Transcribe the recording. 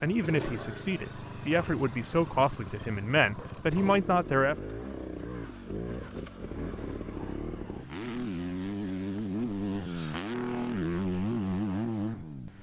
and even if he succeeded, the effort would be so costly to him and men that he might not thereafter.